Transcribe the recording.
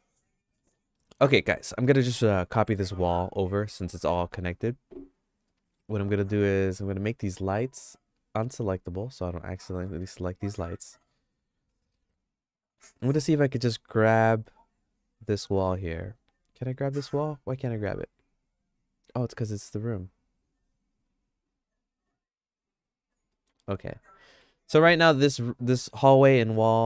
Okay, guys, I'm gonna just copy this wall over since it's all connected. What I'm gonna do is I'm gonna make these lights unselectable so I don't accidentally select these lights. I'm gonna see if I could just grab this wall here. Can I grab this wall? Why can't I grab it? Oh, it's because it's the room. Okay. So right now this hallway and wall